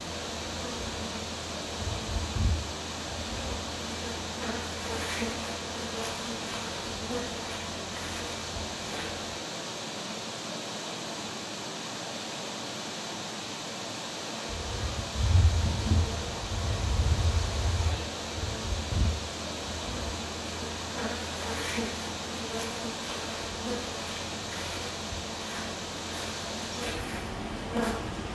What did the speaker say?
(no speech)